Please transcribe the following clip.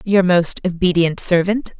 your most obedient servant.